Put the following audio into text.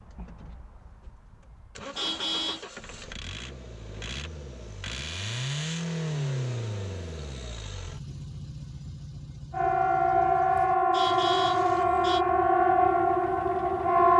(no speech)